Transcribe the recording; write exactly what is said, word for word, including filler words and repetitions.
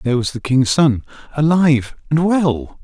There was the king's son, alive and well.